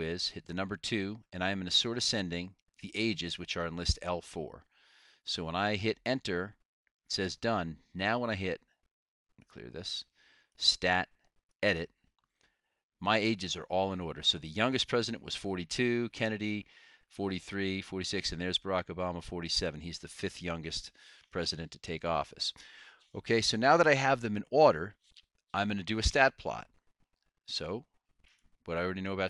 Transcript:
is hit the number 2, and I am in a sort ascending the ages which are in list L4. So when I hit enter, it says done. Now when I hit, clear this, stat, edit, my ages are all in order. So the youngest president was 42, Kennedy 43, 46, and there's Barack Obama 47. He's the 5th youngest president to take office. Okay, so now that I have them in order, I'm going to do a stat plot. So what I already know about